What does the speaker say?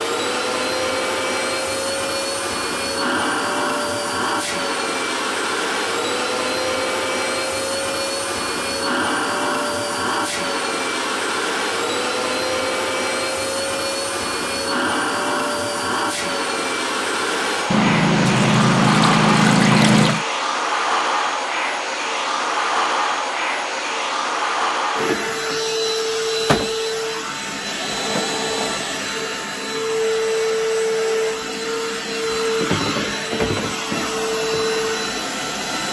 (no speech)